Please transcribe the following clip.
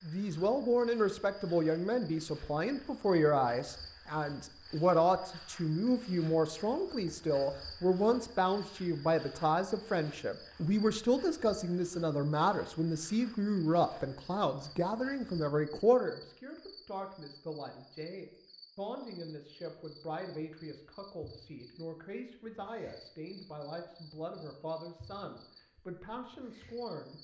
these well born and respectable young men be so pliant before your eyes, and what ought to move you more strongly still, were once bound to you by the ties of friendship. We were still discussing this and other matters when the sea grew rough, and clouds, gathering from every quarter, obscured with darkness the light of day. Bonding in this ship would bride of Atreus' cuckold seat, nor crazed Rhizia, stained by life's blood of her father's son, but passion scorned,